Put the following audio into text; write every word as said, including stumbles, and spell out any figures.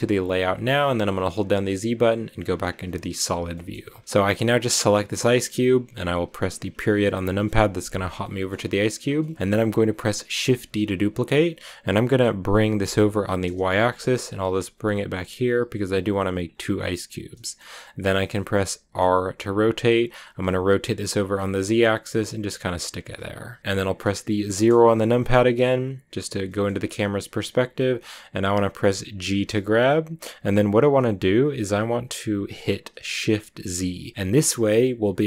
to the layout now, and then I'm going to hold down the Z button and go back into the solid view. So I can now just select this ice cube, and I will press the period on the numpad that's going to hop me over to the ice cube, and then I'm going to press Shift D to duplicate, and I'm going to bring this over on the y-axis, and I'll just bring it back here because I do want to make two ice cubes. Then I can press R to rotate. I'm going to rotate this over on the z-axis and just kind of stick it there. And then I'll press the zero on the numpad again just to go into the camera's perspective, and I want to press G to grab. And then what I want to do is I want to hit Shift Z, and this way we'll be